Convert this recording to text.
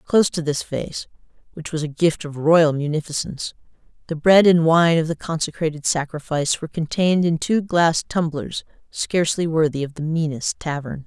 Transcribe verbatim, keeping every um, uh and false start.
Close to this vase, which was a gift of royal munificence, the bread and wine of the consecrated sacrifice were contained in two glass tumblers, scarcely worthy of the meanest tavern.